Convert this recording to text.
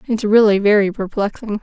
It's really very perplexing.